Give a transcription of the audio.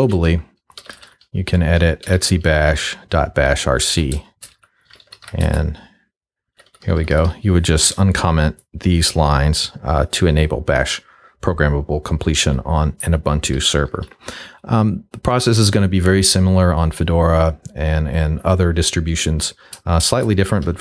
globally, you can edit etcbash.bashrc. And here we go. You would just uncomment these lines to enable bash programmable completion on an Ubuntu server. The process is going to be very similar on Fedora and other distributions, slightly different, but